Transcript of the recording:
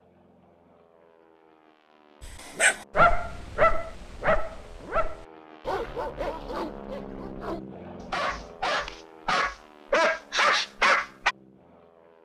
(no speech)